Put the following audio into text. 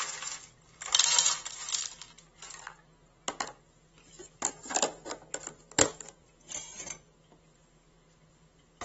(no speech)